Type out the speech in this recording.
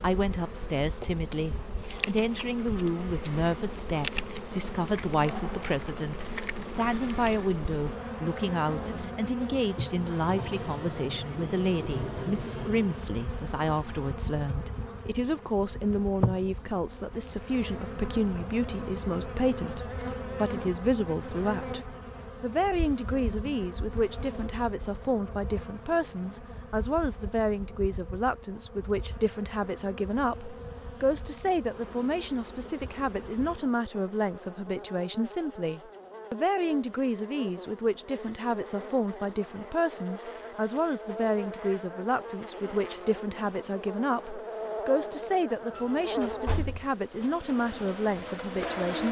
I went upstairs timidly, and entering the room with nervous step, discovered the wife of the President, standing by a window, looking out and engaged in lively conversation with a lady, Miss Grimsley, as I afterwards learned. It is of course in the more naive cults that this suffusion of pecuniary beauty is most patent, but it is visible throughout. The varying degrees of ease with which different habits are formed by different persons, as well as the varying degrees of reluctance with which different habits are given up, goes to say that the formation of specific habits is not a matter of length of habituation simply. The varying degrees of ease with which different habits are formed by different persons, as well as the varying degrees of reluctance with which different habits are given up, goes to say that the formation of specific habits is not a matter of length of habituation